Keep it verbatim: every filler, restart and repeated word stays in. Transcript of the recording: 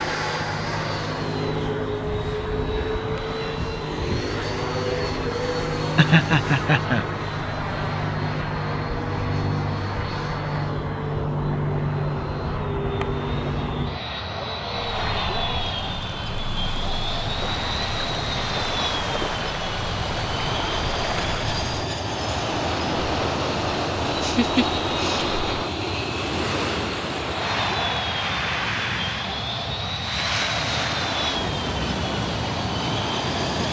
(no speech)